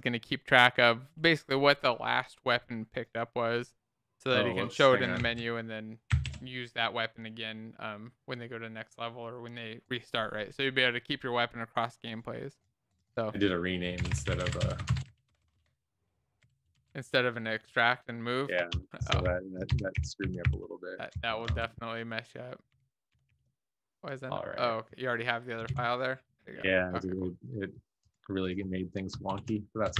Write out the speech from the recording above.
going to keep track of basically what the last weapon picked up was, so that he can show it in the menu and then use that weapon again when they go to the next level or when they restart, right? So you'll be able to keep your weapon across gameplays. So I did a rename instead of an extract and move. Yeah, so that screwed me up a little bit. That will definitely mess you up. Why is that? All right. Oh, okay. You already have the other file there? Yeah, okay. It really made things wonky, but that's